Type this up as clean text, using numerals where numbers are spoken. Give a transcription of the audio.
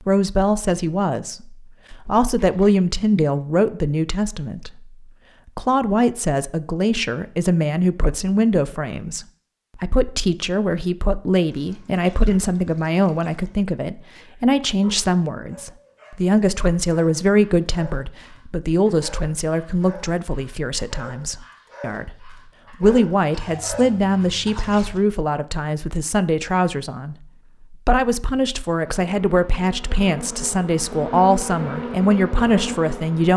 Rose Bell says he was. Also that William Tyndale wrote the New Testament. Claude White says a glacier is a man who puts in window frames. I put teacher where he put lady, and I put in something of my own when I could think of it, and I changed some words. The youngest twin sailor was very good-tempered, but the oldest twin sailor can look dreadfully fierce at times. Willie White had slid down the sheep house roof a lot of times with his Sunday trousers on. But I was punished for it because I had to wear patched pants to Sunday school all summer, and when you're punished for a thing, you don't